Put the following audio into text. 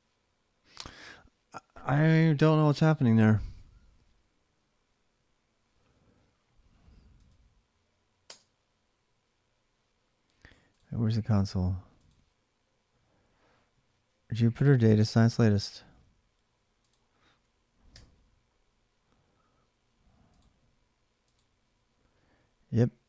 I don't know what's happening there. Where's the console? Jupiter Data Science latest. Yep,